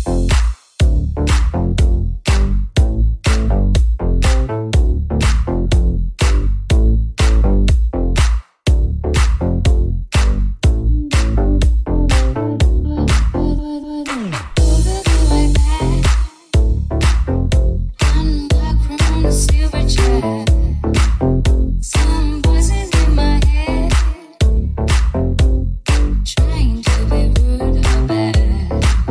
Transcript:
(no speech)